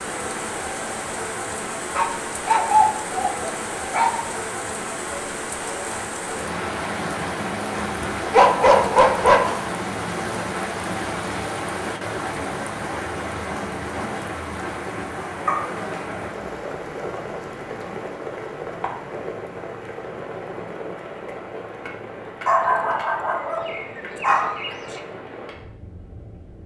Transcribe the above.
(no speech)